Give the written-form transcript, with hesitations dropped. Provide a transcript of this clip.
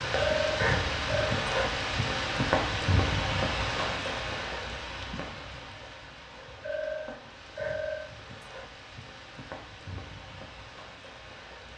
(no speech)